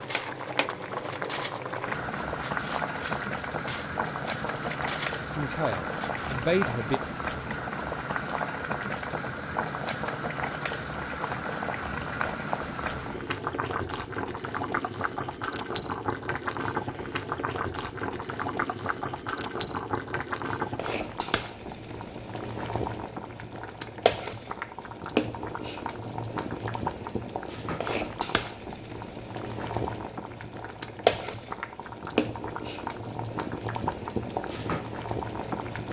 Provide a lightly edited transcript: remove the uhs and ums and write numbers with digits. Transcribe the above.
Sinclair conveyed her being